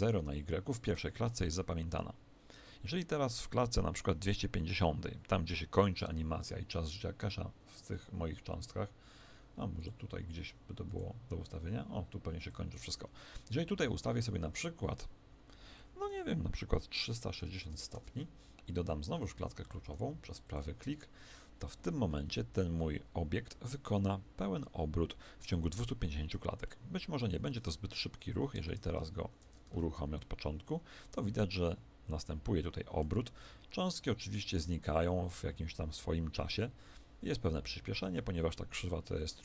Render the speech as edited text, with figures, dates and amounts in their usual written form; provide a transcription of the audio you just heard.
0 na Y w pierwszej klatce jest zapamiętana. Jeżeli teraz w klatce na przykład 250, tam gdzie się kończy animacja i czas życia cache'a w tych moich cząstkach, a może tutaj gdzieś by to było do ustawienia, o, tu pewnie się kończy wszystko. Jeżeli tutaj ustawię sobie na przykład, no nie wiem, na przykład 360 stopni i dodam znowuż klatkę kluczową przez prawy klik, to w tym momencie ten mój obiekt wykona pełen obrót w ciągu 250 klatek. Być może nie będzie to zbyt szybki ruch, jeżeli teraz go uruchomię od początku, to widać, że następuje tutaj obrót. Cząstki oczywiście znikają w jakimś tam swoim czasie. Jest pewne przyspieszenie, ponieważ ta krzywa to jest